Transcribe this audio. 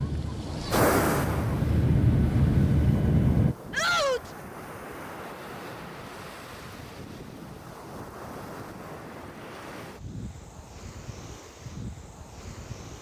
(no speech)